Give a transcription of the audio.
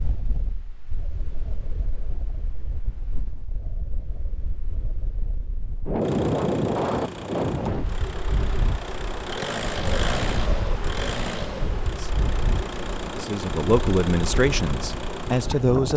Of the local administrations as to those